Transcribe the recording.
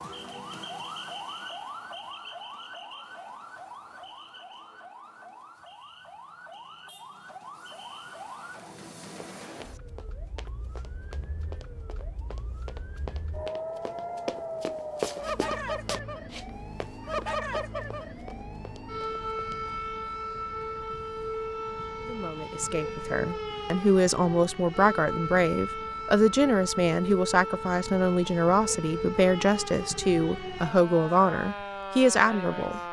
Escape with her, and who is almost more braggart than brave, of the generous man who will sacrifice not only generosity but bare justice to a Hogle of honor. He is admirable,